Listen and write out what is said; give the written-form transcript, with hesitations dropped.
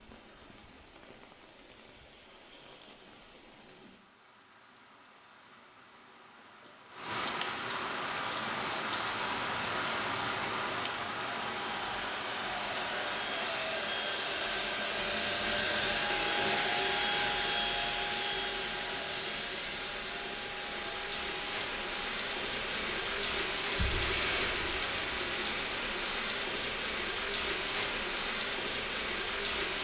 (no speech)